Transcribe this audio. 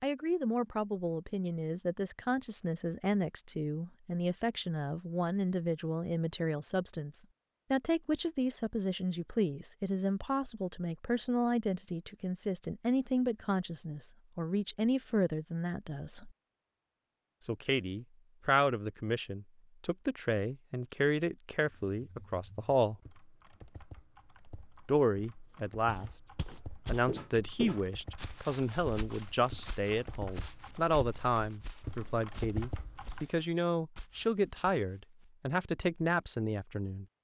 I agree the more probable opinion is that this consciousness is annexed to, and the affection of, one individual immaterial substance. Now take which of these suppositions you please, it is impossible to make personal identity to consist in anything but consciousness, or reach any further than that does. So Katie, proud of the commission, took the tray and carried it carefully across the hall. Dory, at last, announced that he wished Cousin Helen would just stay at home. "Not all the time," replied Katie, "because, you know, she'll get tired and have to take naps in the afternoon."